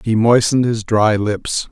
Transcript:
He moistened his dry lips.